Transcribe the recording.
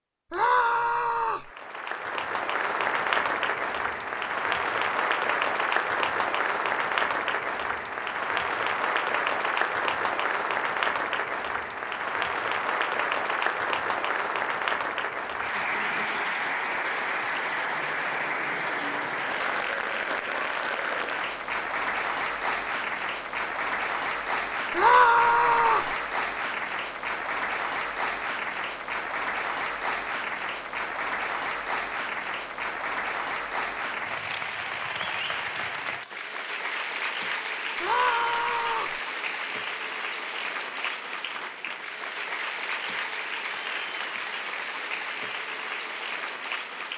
(no speech)